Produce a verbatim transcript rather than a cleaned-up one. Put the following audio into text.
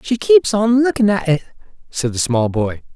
She keeps on looking at it," said the small boy.